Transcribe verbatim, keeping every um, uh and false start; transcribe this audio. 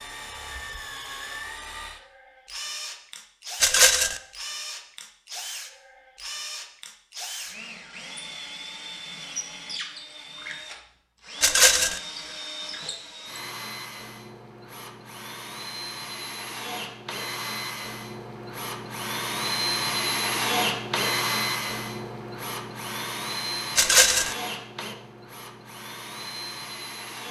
(no speech)